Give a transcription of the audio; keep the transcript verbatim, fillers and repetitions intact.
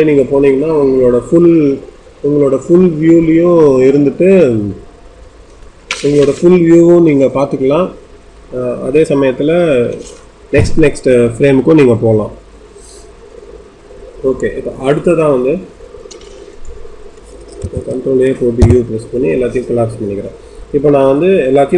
நீங்கள் போனீங்கன்னா உங்களோட ஃபுல் உங்களோட ஃபுல் வியூலேயும் இருந்துட்டு உங்களோட ஃபுல் வியூவும் நீங்கள் பார்த்துக்கலாம். அதே சமயத்தில் நெக்ஸ்ட் நெக்ஸ்ட் ஃப்ரேமுக்கும் நீங்கள் போகலாம். ஓகே, இப்போ அடுத்ததாக வந்து கண்ட்ரோல் ஏ போட்டு யூ ப்ரெஸ் பண்ணி எல்லாத்தையும் கொலாப்ஸ் பண்ணிக்கிறேன். இப்போ நான் வந்து எல்லாத்தையும்